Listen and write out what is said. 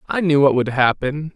I knew what would happen.